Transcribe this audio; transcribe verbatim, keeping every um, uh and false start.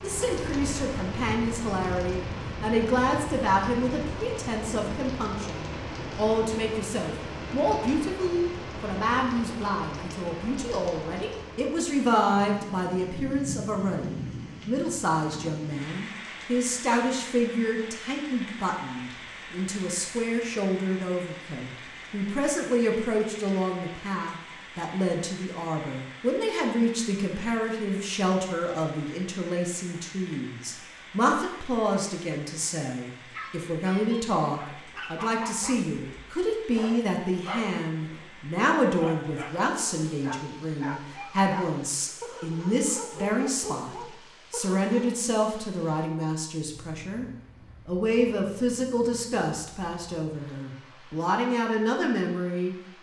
This increased her companion's hilarity, and he glanced about him with a pretense of compunction. All to make yourself more beautiful for a man who's blind to your beauty already. It was revived by the appearance of a ruddy, middle-sized young man, his stoutish figure tightly buttoned into a square-shouldered overcoat, who presently approached along the path that led to the arbor. When they had reached the comparative shelter of the interlacing trees, Moffat paused again to say, "If we're going to talk, I'd like to see you." Could it be that the hand, now adorned with Ralph's engagement ring, had once, in this very spot, surrendered itself to the riding master's pressure? A wave of physical disgust passed over her, blotting out another memory